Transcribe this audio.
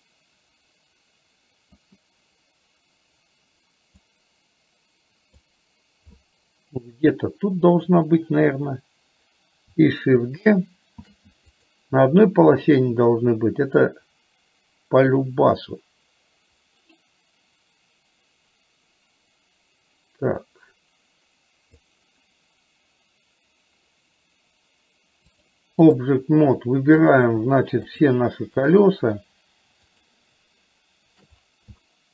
Где-то тут должна быть, наверное, и Shift G. На одной полосе они должны быть. Это по любасу. Так. Object Mode. Выбираем, значит, все наши колеса.